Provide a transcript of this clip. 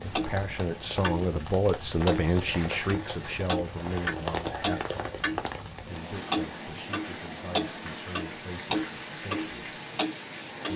passionate song of the bullets and the banshee shrieks of shells were ringing above the head. In distance, the sheep of advice concerning places of safety.